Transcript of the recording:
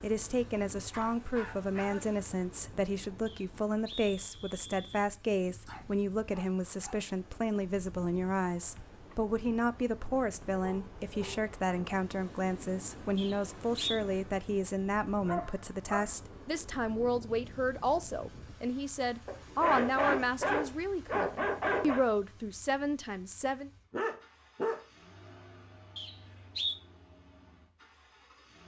It is taken as a strong proof of a man's innocence that he should look you full in the face with a steadfast gaze when you look at him with suspicion plainly visible in your eyes. But would he not be the poorest villain if he shirked that encounter of glances when he knows full surely that he is in that moment put to the test? This time World's Weight heard also, and he said, "Ah, now our master is really curling." He rode through 7 times 7.